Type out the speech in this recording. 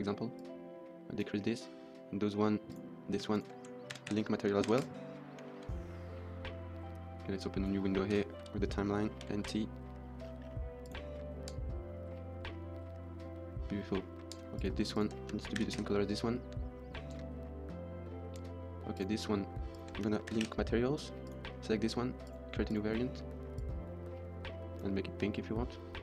example, I decrease this, and this one link material as well. Okay, let's open a new window here with the timeline, NT. Beautiful. Okay, this one needs to be the same color as this one. Okay, this one, I'm gonna link materials, select this one, create a new variant, and make it pink if you want.